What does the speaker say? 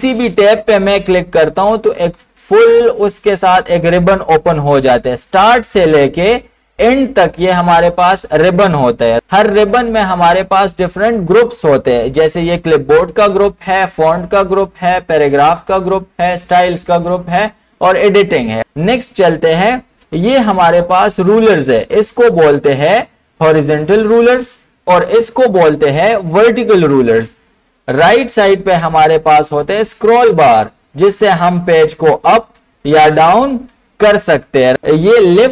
किसी भी टैब पे मैं क्लिक करता हूं तो एक फुल उसके साथ एक रिबन ओपन हो जाता है। स्टार्ट से लेके एंड तक ये हमारे पास रिबन होता है। हर रिबन में हमारे पास डिफरेंट ग्रुप्स होते हैं, जैसे ये क्लिपबोर्ड का ग्रुप है, फॉन्ट का ग्रुप है, पैराग्राफ का ग्रुप है, स्टाइल्स का ग्रुप है और एडिटिंग है। नेक्स्ट चलते हैं, ये हमारे पास रूलर्स है, इसको बोलते हैं हॉरिजॉन्टल रूलर्स और इसको बोलते हैं वर्टिकल रूलर्स। राइट साइड पे हमारे पास होते हैं स्क्रॉल बार, जिससे हम पेज को अप या डाउन कर सकते हैं। ये लेफ्ट